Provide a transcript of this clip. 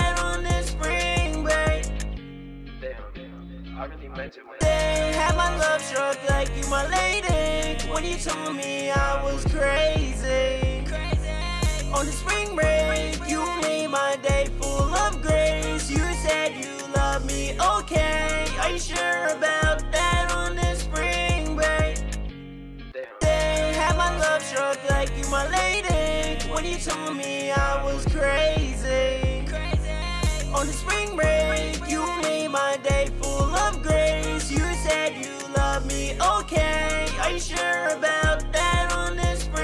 on this spring break. Damn, I really meant it. They had my love struck like you my lady. When you told me I was crazy. On the spring break, you made my day full of grace. You said you love me, okay. Are you sure about that on this spring break? They had my love struck like you my lady. When you told me I was crazy. On the spring break, you made my day full of grace. You said you love me, okay. Are you sure about that on this spring break?